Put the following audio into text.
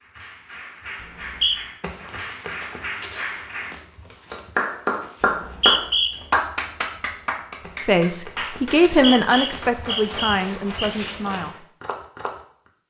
Face, he gave him an unexpectedly kind and pleasant smile.